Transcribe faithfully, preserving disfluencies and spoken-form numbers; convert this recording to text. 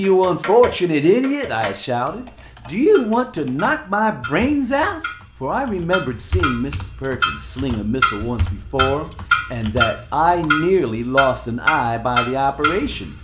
"You unfortunate idiot," I shouted. "Do you want to knock my brains out?" For I remembered seeing Missus Perkins sling a missile once before, and that I nearly lost an eye by the operation.